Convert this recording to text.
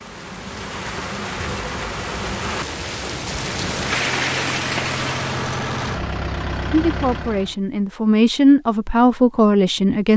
India cooperation in the formation of a powerful coalition against